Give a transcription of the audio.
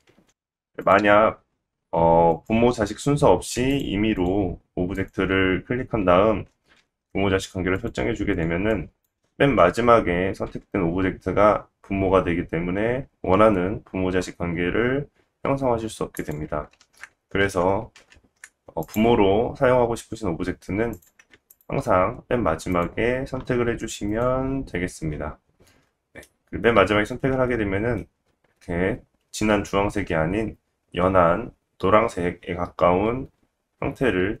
만약 부모 자식 순서 없이 임의로 오브젝트를 클릭한 다음 부모 자식 관계를 설정해 주게 되면은 맨 마지막에 선택된 오브젝트가 부모가 되기 때문에 원하는 부모 자식 관계를 형성하실 수 없게 됩니다. 그래서 부모로 사용하고 싶으신 오브젝트는 항상 맨 마지막에 선택을 해주시면 되겠습니다. 네. 맨 마지막에 선택을 하게 되면은 이렇게 진한 주황색이 아닌 연한 노란색에 가까운 형태를